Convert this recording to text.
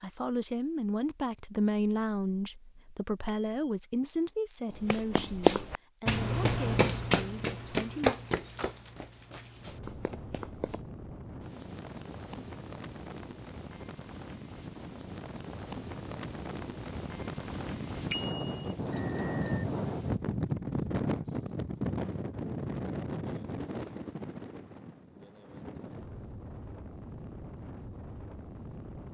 I followed him and went back to the main lounge. The propeller was instantly set in motion, and the navigator speed was 20 knots.